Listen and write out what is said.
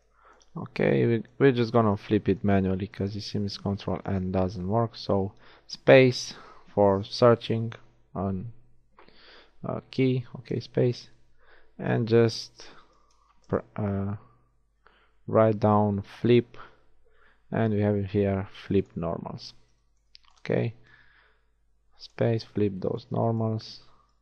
Okay, we're just gonna flip it manually because you see this Control N doesn't work. So space for searching on key, okay, space, and just write down flip, and we have it here, flip normals. Okay, space, flip those normals.